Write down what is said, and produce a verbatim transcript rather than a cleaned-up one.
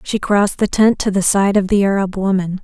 She crossed the tent to the side of the Arab woman.